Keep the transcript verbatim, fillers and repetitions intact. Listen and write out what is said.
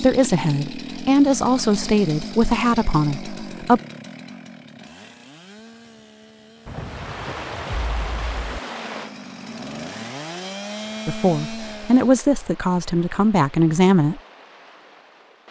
There is a head, and as also stated, with a hat upon it. A before, and it was this that caused him to come back and examine it.